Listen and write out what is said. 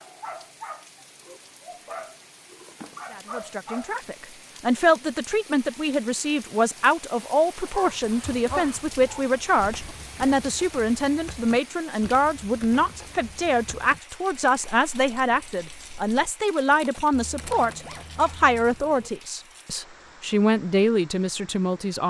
Of obstructing traffic, and felt that the treatment that we had received was out of all proportion to the offence with which we were charged, and that the superintendent, the matron, and guards would not have dared to act towards us as they had acted, unless they relied upon the support of higher authorities. She went daily to Mr. Tumulty's office.